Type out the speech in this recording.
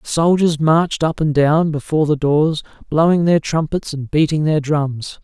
Soldiers marched up and down before the doors, blowing their trumpets and beating their drums.